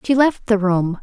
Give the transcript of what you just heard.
She left the room.